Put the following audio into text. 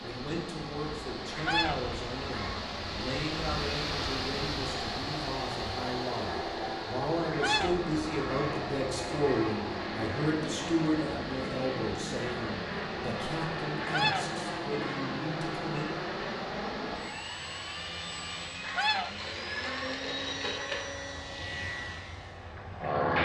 They went to work for 10 hours on land, laying out anchors and readiness to move off at high water. While I was still busy about the deck's forward, I heard the steward at my elbow saying, "The captain asks whether you need to come in."